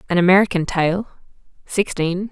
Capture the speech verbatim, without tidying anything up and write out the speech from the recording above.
An American Tail, sixteen.